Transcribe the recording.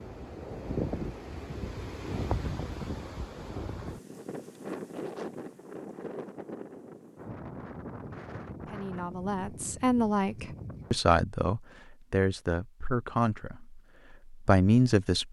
Penny novelettes and the like. Side, though, there's the per contra. By means of this